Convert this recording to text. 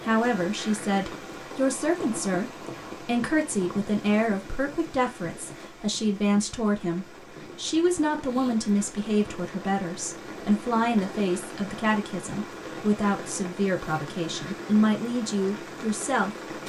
However, she said, "Your servant, sir," and curtsied with an air of perfect deference as she advanced toward him. She was not the woman to misbehave toward her betters, and fly in the face of the catechism without severe provocation, and might lead you yourself